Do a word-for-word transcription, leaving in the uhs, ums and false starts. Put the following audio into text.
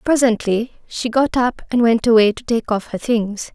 Presently, she got up and went away to take off her things.